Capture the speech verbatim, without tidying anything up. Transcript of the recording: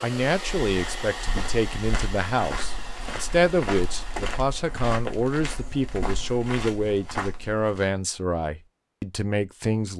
I naturally expect to be taken into the house, instead of which the Pasha Khan orders the people to show me the way to the caravanserai to make things